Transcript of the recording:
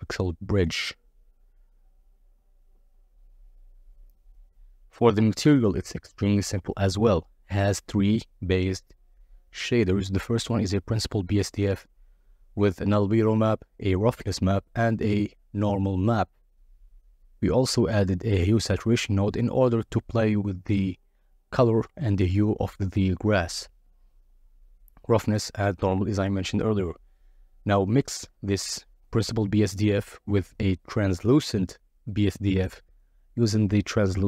pixel bridge. For the material, it's extremely simple as well. It has 3 based shaders. The first one is a principal BSDF with an albedo map, a roughness map, and a normal map. We also added a hue saturation node in order to play with the color and the hue of the grass. Roughness and normal, as I mentioned earlier. Now mix this principal BSDF with a translucent BSDF using the translucent